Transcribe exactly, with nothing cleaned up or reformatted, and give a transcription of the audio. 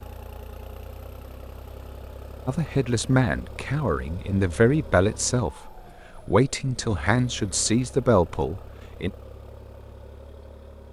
Another headless man cowering in the very bell itself, waiting till Hans should seize the bell pull in